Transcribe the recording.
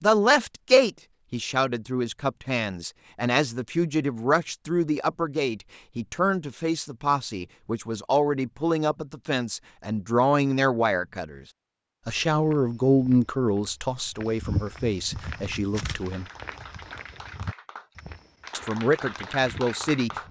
"The left gate!" he shouted through his cupped hands, and as the fugitive rushed through the upper gate he turned to face the posse, which was already pulling up at the fence and drawing their wire cutters. A shower of golden curls tossed away from her face as she looked to him. From Rickett to Caswell City